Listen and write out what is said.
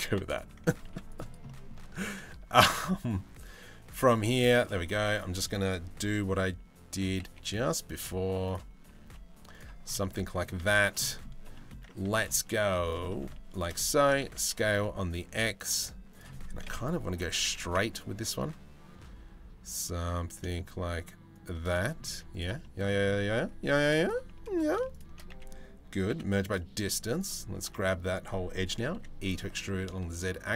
do with that. From here, there we go. I'm just going to do what I did just before. Something like that. Let's go like so. Scale on the X. And I kind of want to go straight with this one. Something like that. Yeah. Good. Merge by distance. Let's grab that whole edge now. E to extrude along the Z axis.